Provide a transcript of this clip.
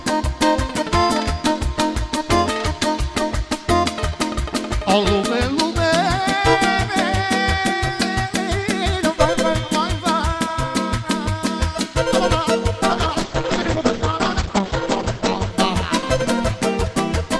(no speech)